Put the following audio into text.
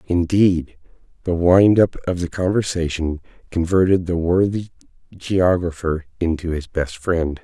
Indeed, the wind-up of the conversation converted the worthy geographer into his best friend.